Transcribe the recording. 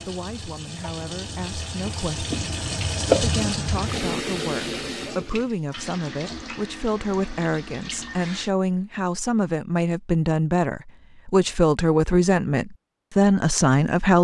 The wise woman, however, asked no questions, but began to talk about her work, approving of some of it, which filled her with arrogance, and showing how some of it might have been done better, which filled her with resentment. Then a sign of how